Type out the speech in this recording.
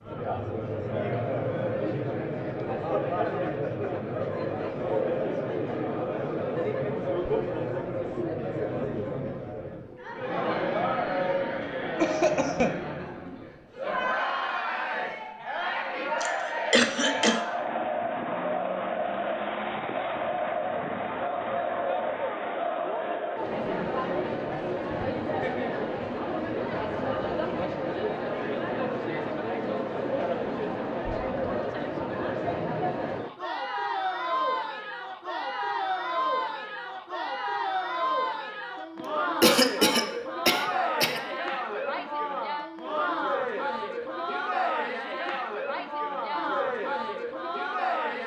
(no speech)